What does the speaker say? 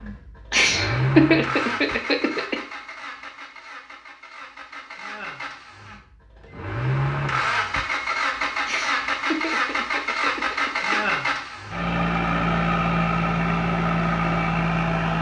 (no speech)